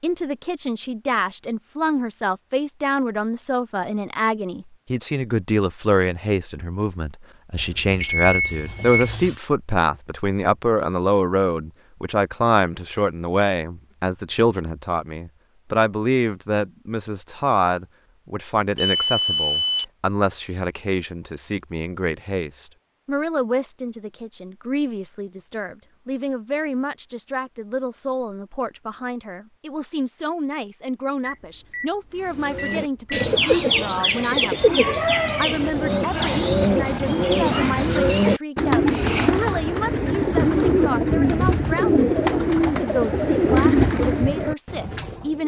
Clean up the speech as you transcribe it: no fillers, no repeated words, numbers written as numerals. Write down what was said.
Into the kitchen she dashed and flung herself face downward on the sofa in an agony. He'd seen a good deal of flurry and haste in her movement as she changed her attitude. There was a steep footpath between the upper and the lower road, which I climbed to shorten the way, as the children had taught me, but I believed that Mrs. Todd would find it inaccessible, unless she had occasion to seek me in great haste. Marilla whisked into the kitchen, grievously disturbed, leaving a very much distracted little soul on the porch behind her. It will seem so nice and grown-uppish. No fear of my forgetting to put the tea to draw when I have food. I remembered everything, and I just stood up in my place and shrieked out, Marilla, you mustn't use that pudding sauce. There is a mouse drowned in it. Both of those big glasses would have made her sick, even